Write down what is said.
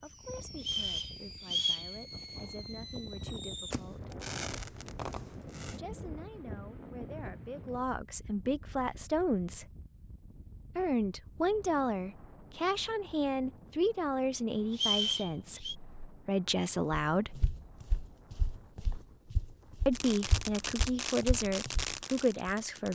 "Of course we could," replied Violet, as if nothing were too difficult. "Jess and I know where there are big logs and big flat stones." Earned $1. Cash on hand $3.85, read Jess aloud. Red beef and a cookie for dessert. Who could ask for